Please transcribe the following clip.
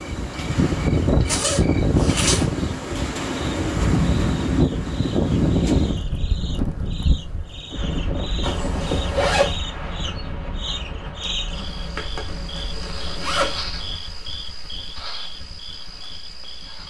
(no speech)